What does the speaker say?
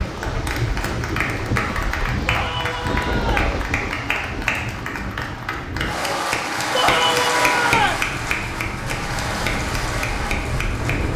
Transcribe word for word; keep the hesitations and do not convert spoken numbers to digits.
(no speech)